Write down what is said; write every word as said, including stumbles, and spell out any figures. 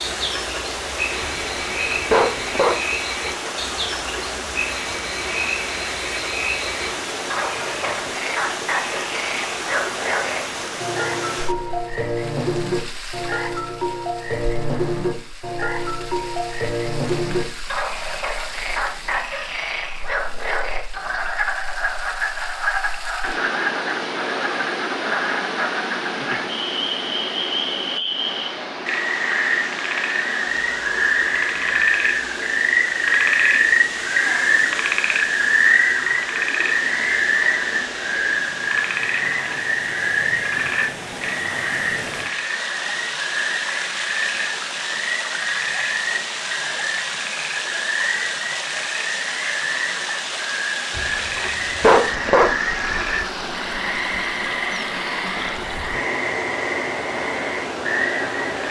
(no speech)